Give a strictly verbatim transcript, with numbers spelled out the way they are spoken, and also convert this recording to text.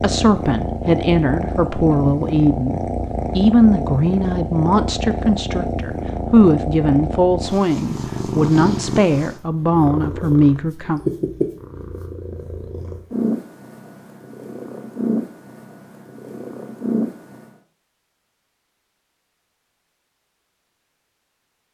A serpent had entered her poor little Eden. Even the green-eyed monster constrictor, who, if given full swing, would not spare a bone of her meager comfort.